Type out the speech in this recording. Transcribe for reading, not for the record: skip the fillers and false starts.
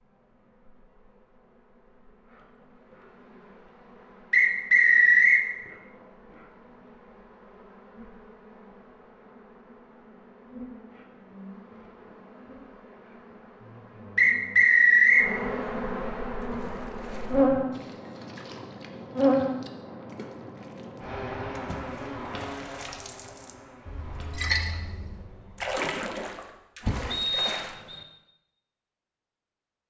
(no speech)